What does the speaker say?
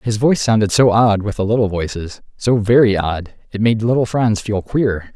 His voice sounded so odd with the little voices, so very odd, it made little Franz feel queer.